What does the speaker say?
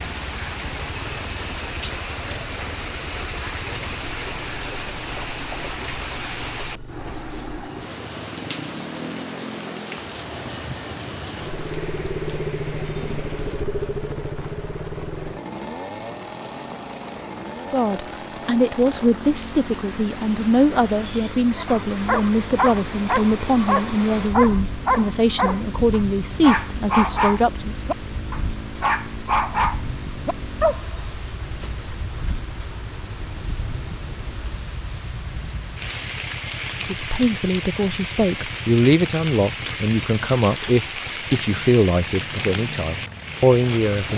God, and it was with this difficulty and no other he had been struggling when Mr. Brotherson came upon him in the other room. Conversation accordingly ceased as he strode up to it. Painfully before she spoke. You'll leave it unlocked and you can come up if you feel like it at any time, pouring the earth